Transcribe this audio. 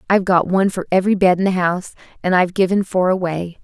I've got one for every bed in the house, and I've given 4 away.